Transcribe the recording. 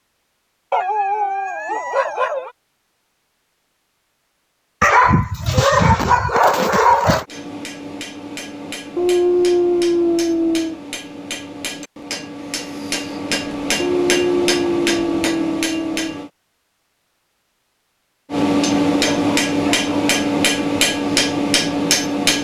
(no speech)